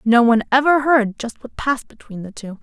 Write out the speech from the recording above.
No one ever heard just what passed between the two.